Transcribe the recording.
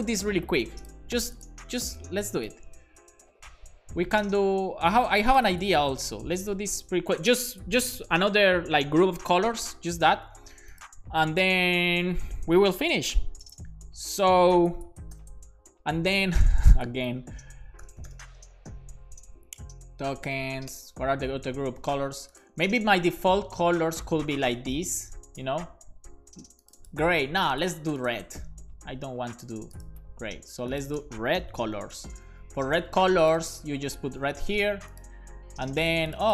this really quick. Just let's do it. We can do. I have an idea also. Let's do this pretty quick. Just another like group of colors, just that, and then we will finish. So, and then again, tokens. What are the other group colors? Maybe my default colors could be like this, you know. Gray. Nah, let's do red. I don't want to do gray, so let's do red colors. For red colors, you just put red here, and then